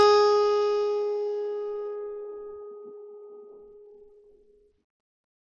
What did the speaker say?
(no speech)